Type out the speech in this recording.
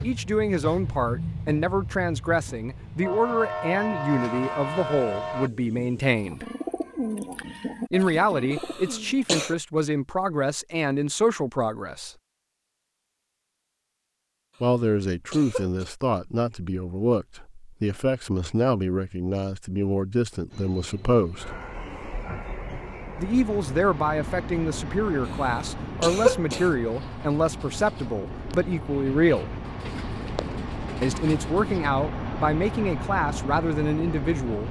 each doing his own part and never transgressing, the order and unity of the whole would be maintained. In reality, its chief interest was in progress and in social progress. While there is a truth in this thought not to be overlooked, the effects must now be recognized to be more distant than was supposed. The evils thereby affecting the superior class are less material and less perceptible, but equally real. In its working out by making a class rather than an individual